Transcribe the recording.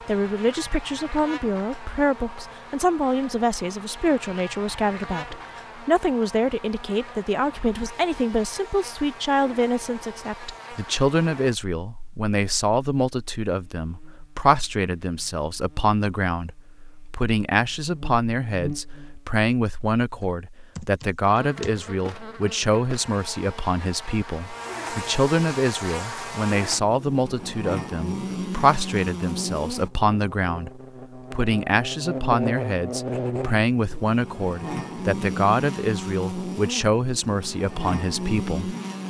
There were religious pictures upon the bureau, prayer books, and some volumes of essays of a spiritual nature were scattered about. Nothing was there to indicate that the occupant was anything but a simple, sweet child of innocence, except the children of Israel, when they saw the multitude of them, prostrated themselves upon the ground, putting ashes upon their heads, praying with one accord, that the God of Israel would show his mercy upon his people. The children of Israel, when they saw the multitude of them, prostrated themselves upon the ground, putting ashes upon their heads, praying with one accord, that the God of Israel would show his mercy upon his people.